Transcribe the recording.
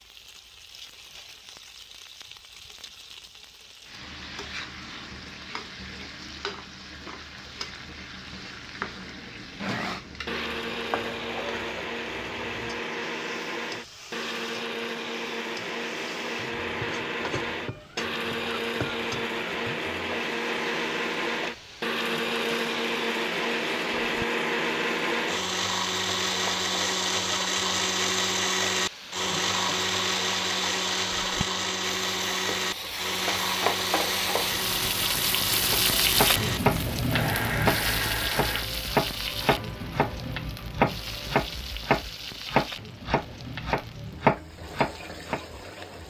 (no speech)